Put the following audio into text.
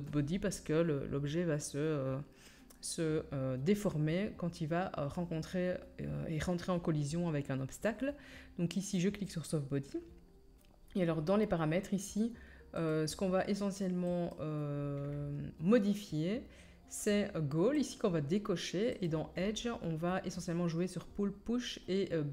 body parce que l'objet va se déformer quand il va rencontrer et rentrer en collision avec un obstacle. Donc ici, je clique sur Soft Body. Et alors, dans les paramètres, ici, ce qu'on va essentiellement modifier, c'est Goal, ici qu'on va décocher. Et dans Edge, on va essentiellement jouer sur Pull, Push et